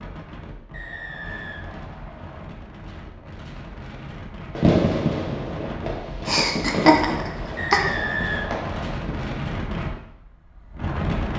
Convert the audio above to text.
(no speech)